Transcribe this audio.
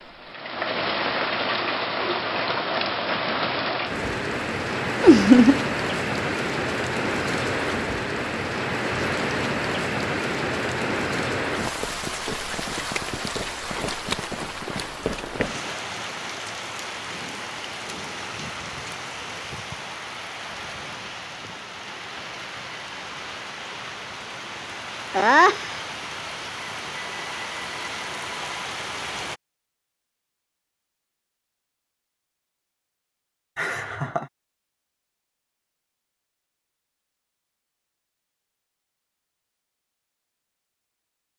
(no speech)